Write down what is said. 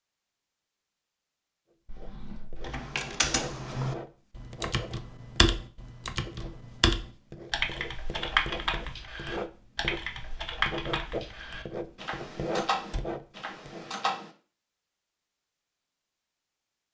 (no speech)